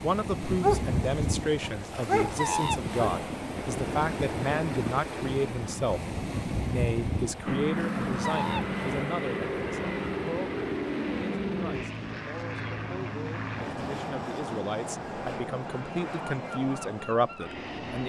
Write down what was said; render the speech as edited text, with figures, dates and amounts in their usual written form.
One of the proofs and demonstrations of the existence of God is the fact that man did not create himself. Nay, his creator and designer is another than himself. Christ, the whole world and the tradition of the Israelites had become completely confused and corrupted, and